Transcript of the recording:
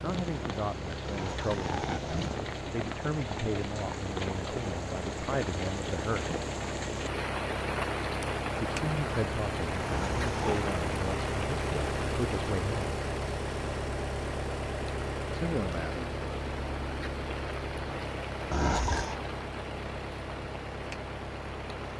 Not having forgotten their former trouble with him, they determined to pay them off in the name of England by depriving them of the herd. The king had taught them to stay around the rest of the history, which was way home. Similar matter.